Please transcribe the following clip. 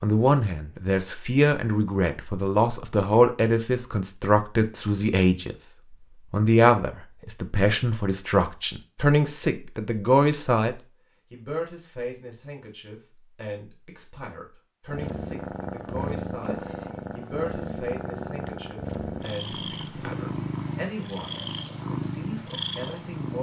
On the one hand, there's fear and regret for the loss of the whole edifice constructed through the ages. On the other is the passion for destruction. Turning sick at the gory sight, he buried his face in his handkerchief and expired. Turning sick at the gory sight, he buried his face in his handkerchief and expired. Anyone conceived of anything more